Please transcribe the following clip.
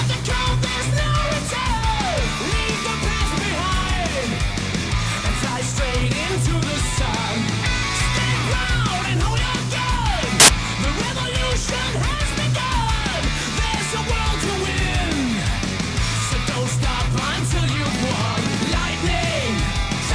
(no speech)